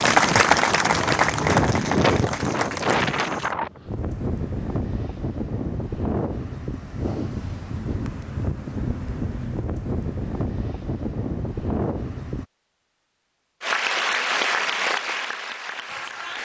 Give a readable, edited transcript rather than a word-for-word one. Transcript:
(no speech)